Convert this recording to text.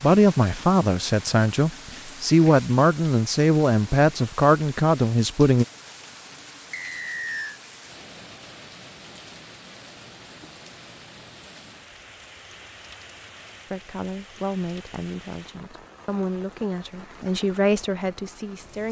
"Body of my father," said Sancho, "see what marten and sable and pads of carden cotton he's putting red color, well made and intelligent. Someone looking at her, and she raised her head to see, staring